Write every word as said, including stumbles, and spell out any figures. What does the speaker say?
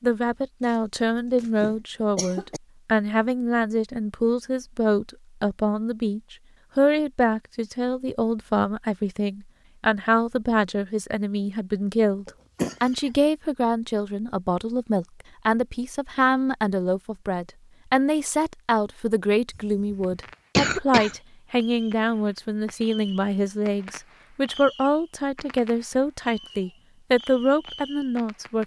The rabbit now turned and rowed shoreward, and having landed and pulled his boat upon the beach, hurried back to tell the old farmer everything, and how the badger, his enemy, had been killed. And she gave her grandchildren a bottle of milk, and a piece of ham and a loaf of bread, and they set out for the great gloomy wood, Plight hanging downwards from the ceiling by his legs, which were all tied together so tightly that the rope and the knots were